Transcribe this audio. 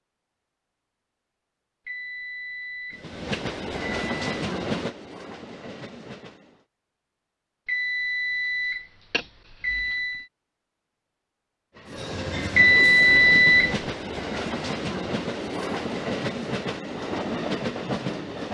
(no speech)